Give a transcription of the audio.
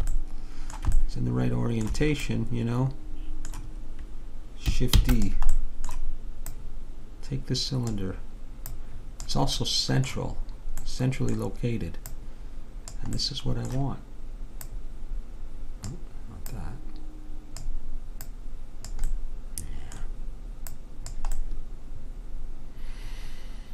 It's in the right orientation, you know. Shift D. Take this cylinder. It's also centrally located. And this is what I want. Oh, not that.